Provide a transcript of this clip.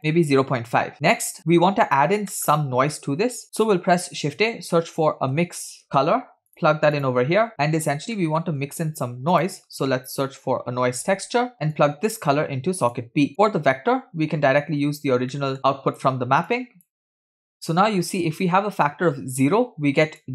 maybe 0.5. Next, we want to add in some noise to this. So we'll press Shift A, search for a mix color, plug that in over here, and essentially we want to mix in some noise. So let's search for a noise texture and plug this color into socket B. For the vector, we can directly use the original output from the mapping. So now you see if we have a factor of 0, we get